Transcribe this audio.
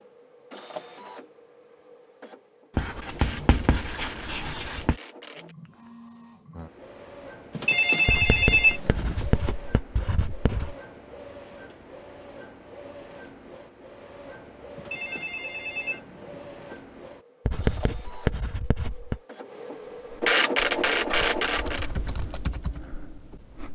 (no speech)